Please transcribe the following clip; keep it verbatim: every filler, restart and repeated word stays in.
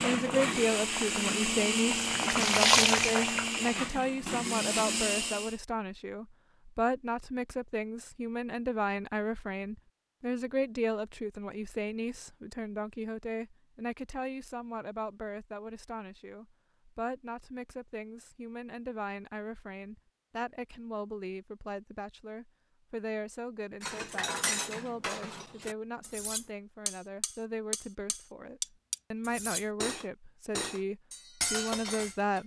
It is a great deal of truth in what you say, niece, returned Don Quixote, and I could tell you somewhat about birth that would astonish you. But, not to mix up things human and divine, I refrain. There is a great deal of truth in what you say, niece, returned Don Quixote, and I could tell you somewhat about birth that would astonish you. But, not to mix up things human and divine, I refrain. That I can well believe, replied the bachelor, for they are so good and so fast and so well bred that they would not say one thing for another, though they were to burst for it. And might not your worship, said she, be one of those that,